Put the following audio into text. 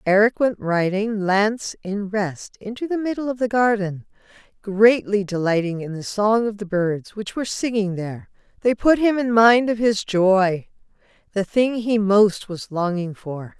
Eric went riding, lance in rest, into the middle of the garden, greatly delighting in the song of the birds which were singing there. They put him in mind of his joy, the thing he most was longing for.